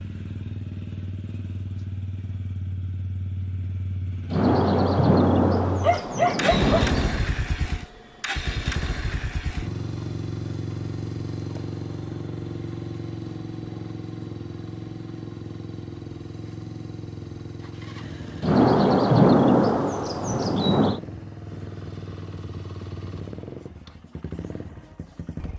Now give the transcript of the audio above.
(no speech)